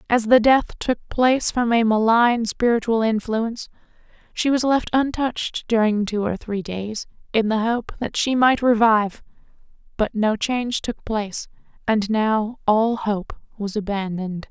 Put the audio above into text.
As the death took place from a malign spiritual influence, she was left untouched during 2 or 3 days, in the hope that she might revive. But no change took place, and now all hope was abandoned.